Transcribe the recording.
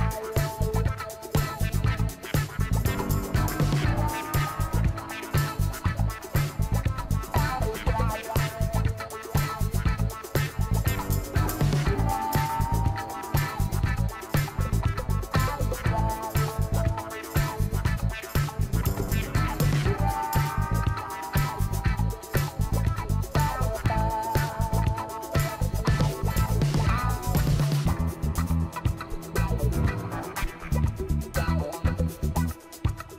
(no speech)